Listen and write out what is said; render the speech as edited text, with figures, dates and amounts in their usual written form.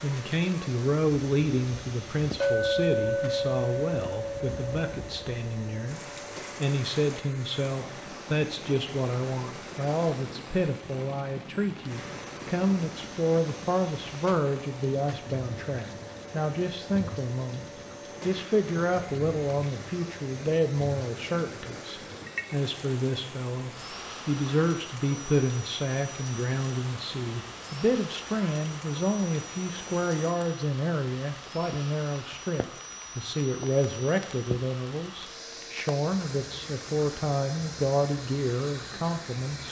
When he came to the road leading to the principal city, he saw a well with a bucket standing near it, and he said to himself, "That's just what I want. By all that's pitiful, I entreat you, come and explore the farthest verge of the ice-bound track. Now just think for a moment. Just figure up a little on the future dead moral certainties. As for this fellow, he deserves to be put in a sack and drowned in the sea. The bit of strand is only a few square yards in area, quite a narrow strip. To see it resurrected at intervals, shorn of its aforetime gaudy gear of compliments